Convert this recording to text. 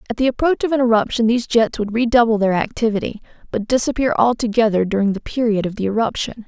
At the approach of an eruption, these jets would redouble their activity, but disappear altogether during the period of the eruption.